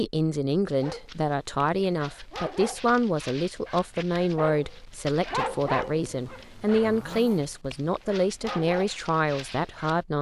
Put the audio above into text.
inns in England that are tidy enough, but this one was a little off the main road, selected for that reason, and the uncleanness was not the least of Mary's trials that hard night.